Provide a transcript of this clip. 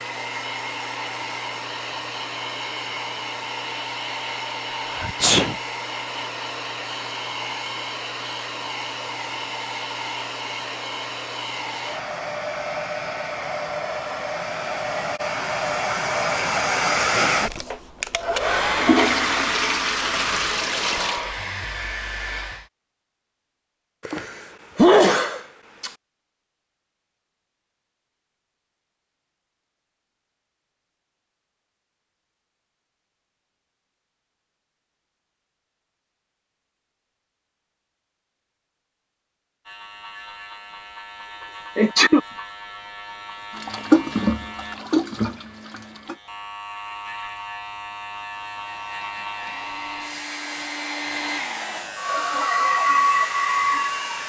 (no speech)